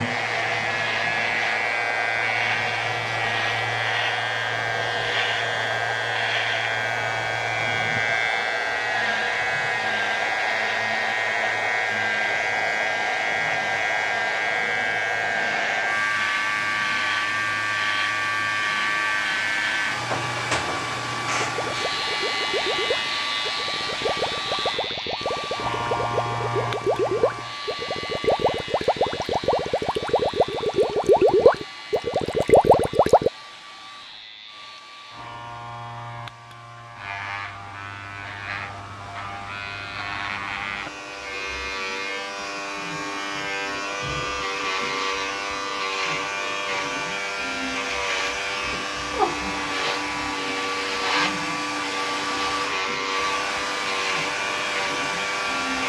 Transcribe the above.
(no speech)